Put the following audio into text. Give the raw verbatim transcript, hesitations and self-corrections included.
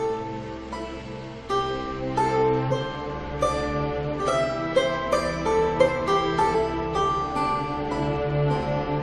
(no speech)